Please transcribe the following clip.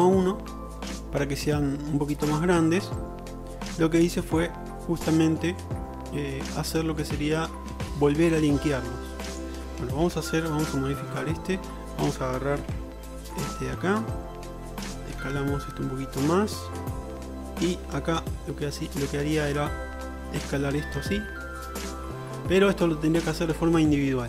a uno para que sean un poquito más grandes. Lo que hice fue justamente hacer lo que sería volver a linkearlos. Bueno, vamos a modificar vamos a agarrar este de acá, escalamos esto un poquito más, y acá lo que haría era escalar esto así, pero esto lo tendría que hacer de forma individual.